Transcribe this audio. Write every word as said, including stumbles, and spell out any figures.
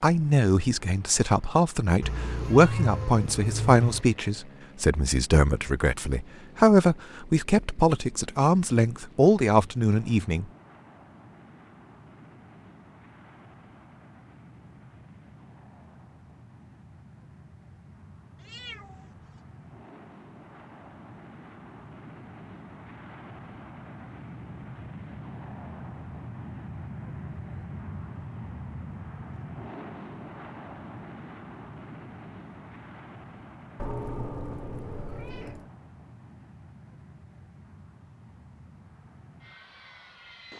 "I know he's going to sit up half the night, working up points for his final speeches," said Missus Dermot regretfully. "However, we've kept politics at arm's length all the afternoon and evening."